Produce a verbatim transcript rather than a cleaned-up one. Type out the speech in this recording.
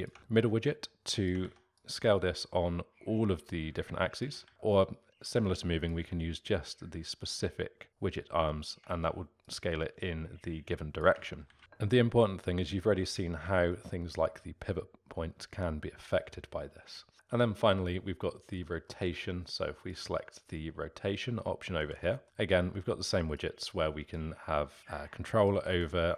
middle widget to scale this on all of the different axes, or similar to moving, we can use just the specific widget arms and that would scale it in the given direction. And the important thing is you've already seen how things like the pivot point can be affected by this. And then finally, we've got the rotation. So if we select the rotation option over here, again, we've got the same widgets where we can have uh, control over